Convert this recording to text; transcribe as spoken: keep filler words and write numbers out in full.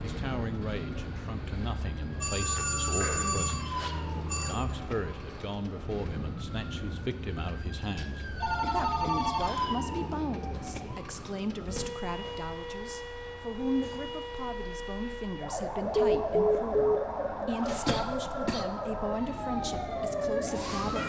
His towering rage had shrunk to nothing in the face of this awful presence. The dark spirit had gone before him and snatched his victim out of his hands. "That woman's wealth must be boundless," exclaimed aristocratic dowagers, for whom the grip of poverty's bony fingers had been tight and cruel, and established with them a bond of friendship as close as that of